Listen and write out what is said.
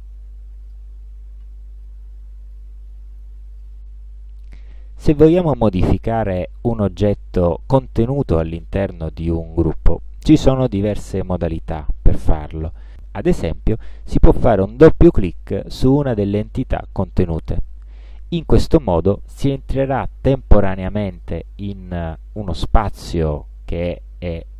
Se vogliamo modificare un oggetto contenuto all'interno di un gruppo, ci sono diverse modalità per farlo. Ad esempio, si può fare un doppio clic su una delle entità contenute. In questo modo si entrerà temporaneamente in uno spazio che è